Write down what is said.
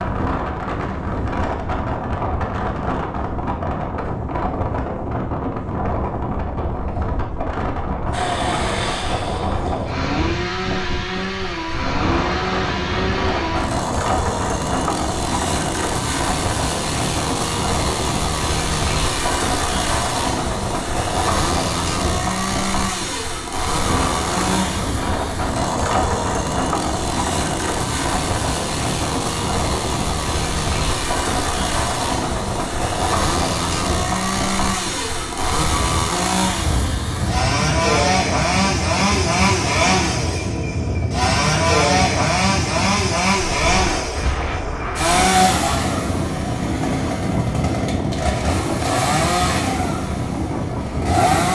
(no speech)